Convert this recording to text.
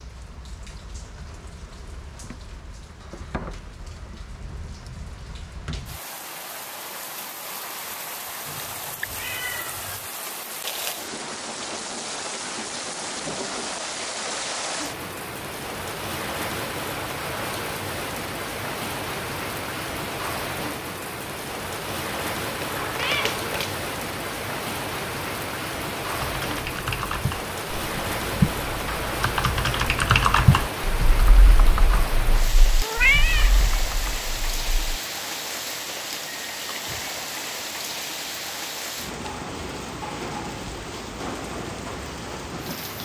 (no speech)